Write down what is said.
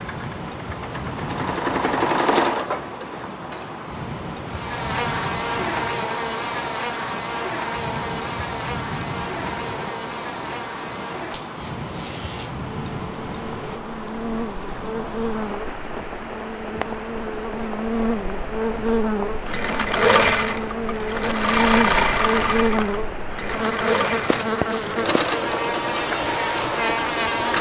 (no speech)